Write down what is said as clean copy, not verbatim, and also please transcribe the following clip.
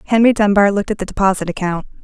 Henry Dunbar looked at the deposit account.